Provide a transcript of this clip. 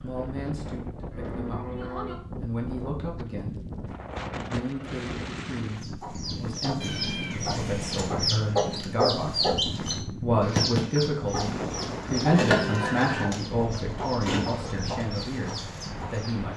The old man stooped to pick them up, and when he looked up again, the green cage of the tree was empty. Alphabet Silver heard the Darbox was, with difficulty, prevented it from smashing the old Victorian lustre chandeliers that he might